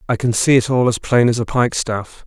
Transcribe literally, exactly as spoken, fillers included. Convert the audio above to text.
I can see it all as plain as a pikestaff.